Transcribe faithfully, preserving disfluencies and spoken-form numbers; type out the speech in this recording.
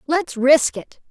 Let's risk it.